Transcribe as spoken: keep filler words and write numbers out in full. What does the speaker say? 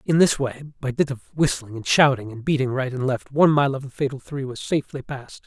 In this way, by dint of whistling and shouting and beating right and left, one mile of the fatal three was safely passed.